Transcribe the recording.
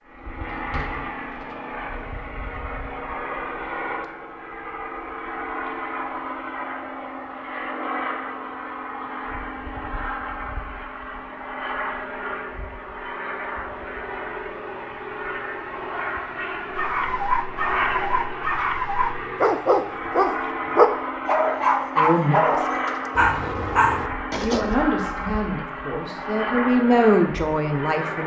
You will understand, of course, there can be no joy in life